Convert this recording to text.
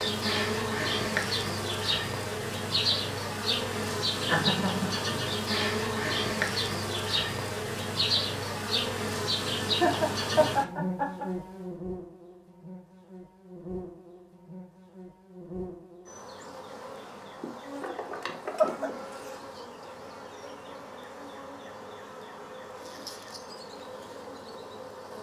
(no speech)